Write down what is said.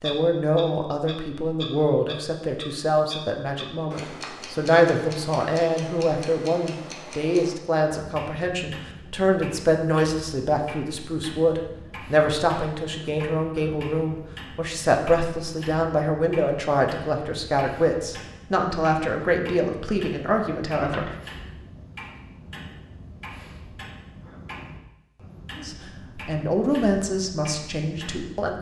There were no other people in the world except their two selves at that magic moment, so neither of them saw Anne, who, after one dazed glance of comprehension, turned and sped noiselessly back through the spruce wood, never stopping till she gained her own gable room, where she sat breathlessly down by her window and tried to collect her scattered wits, not until after a great deal of pleading and argument, however. And old romances must change too.